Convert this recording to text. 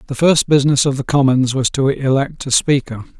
The first business of the Commons was to elect a Speaker.